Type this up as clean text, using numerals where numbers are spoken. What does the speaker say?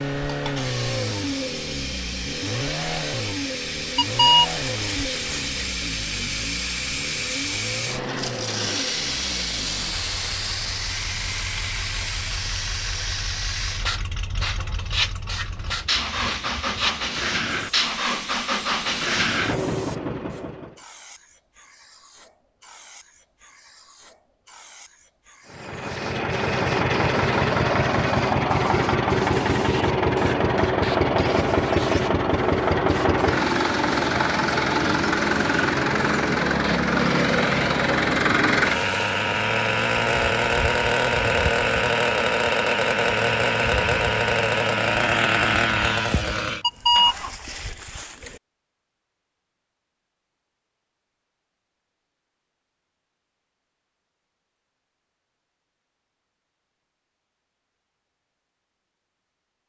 (no speech)